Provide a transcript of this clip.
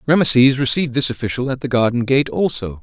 Ramesses received this official at the garden gate also.